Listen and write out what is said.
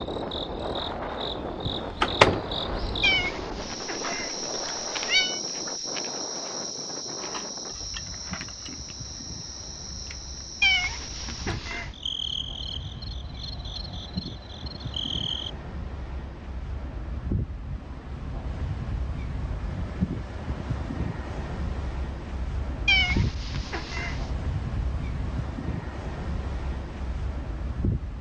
(no speech)